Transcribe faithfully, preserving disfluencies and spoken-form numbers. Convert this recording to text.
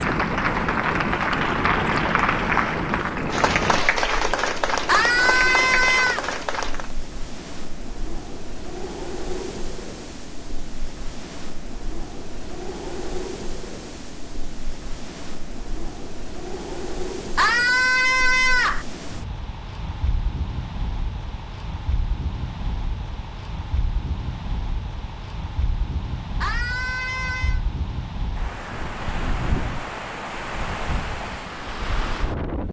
(no speech)